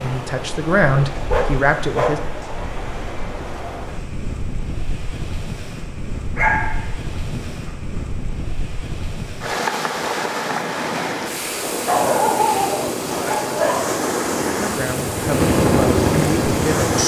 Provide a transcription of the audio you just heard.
When he touched the ground, he rapped it with his...